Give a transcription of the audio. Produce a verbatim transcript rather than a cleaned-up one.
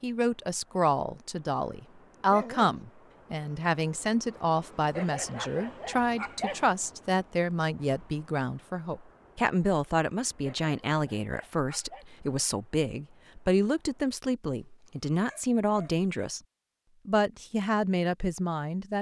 he wrote a scrawl to Dolly, "I'll come," and having sent it off by the messenger, tried to trust that there might yet be ground for hope. Captain Bill thought it must be a giant alligator at first. It was so big, but he looked at them sleepily. It did not seem at all dangerous. But he had made up his mind that